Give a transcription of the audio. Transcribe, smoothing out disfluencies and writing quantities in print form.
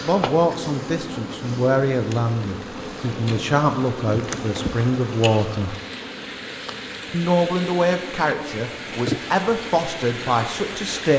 Bob walked some distance from where he had landed, keeping a sharp lookout for a spring of water. Noble in the way of character was ever fostered by such a state